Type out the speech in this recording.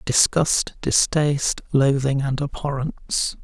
disgust, distaste, loathing and abhorrence.